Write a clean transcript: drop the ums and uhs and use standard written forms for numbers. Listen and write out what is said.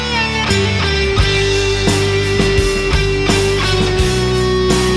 (no speech)